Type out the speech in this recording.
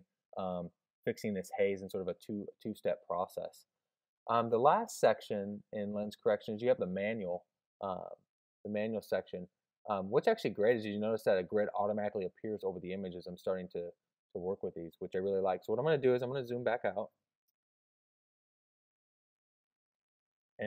fixing this haze in sort of a two-step process. The last section in lens correction is you have the manual section. What's actually great is you notice that a grid automatically appears over the image as I'm starting to work with these, which I really like. So what I'm going to do is I'm going to zoom back out.